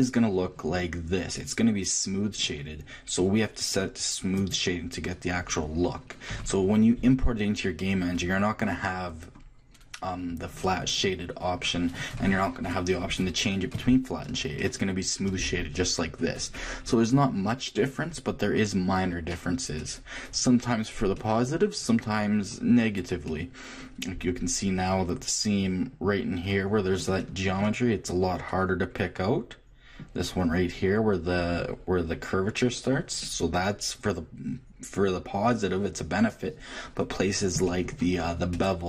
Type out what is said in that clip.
is going to look like this. It's going to be smooth shaded, so we have to set it to smooth shading to get the actual look. So when you import it into your game engine, you're not going to have the flat shaded option, and you're not going to have the option to change it between flat and shade. It's going to be smooth shaded just like this. So there's not much difference, but there is minor differences. Sometimes for the positive, sometimes negatively. Like you can see now that the seam right in here where there's that geometry, it's a lot harder to pick out. This one right here where the curvature starts, so that's for the positive, it's a benefit. But places like the bevel